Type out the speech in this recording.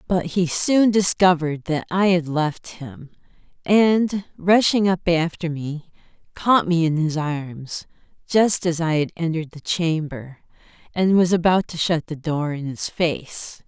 But he soon discovered that I had left him, and, rushing up after me, caught me in his arms, just as I had entered the chamber, and was about to shut the door in his face.